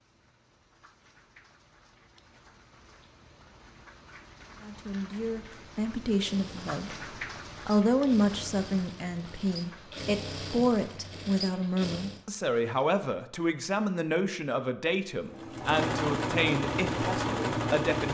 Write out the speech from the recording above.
To endure amputation of the leg. Although in much suffering and pain, it bore it without a murmur. Necessary, however, to examine the notion of a datum and to obtain, if possible, a definition.